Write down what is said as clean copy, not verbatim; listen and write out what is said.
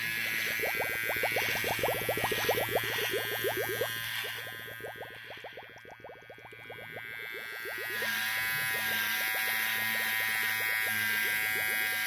(no speech)